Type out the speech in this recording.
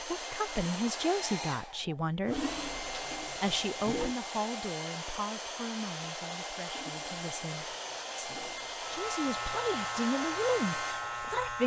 What company has Josie got, she wondered, as she opened the hall door and paused for a moment on the threshold to listen. Josie was play acting in the room, laughing